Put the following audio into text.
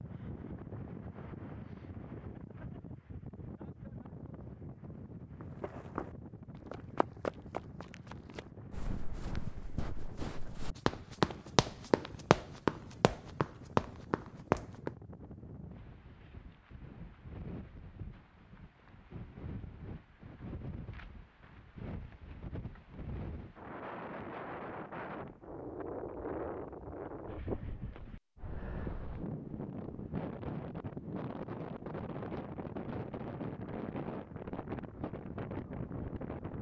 (no speech)